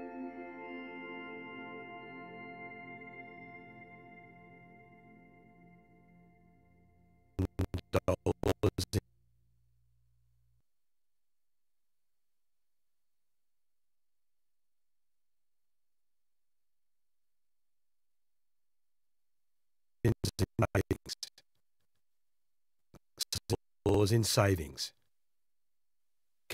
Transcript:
In savings.